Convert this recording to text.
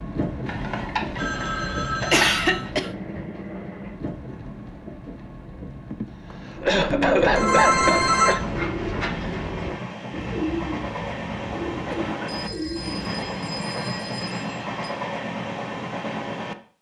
(no speech)